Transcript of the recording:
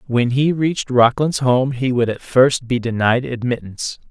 When he reached Rockland's home, he would at first be denied admittance.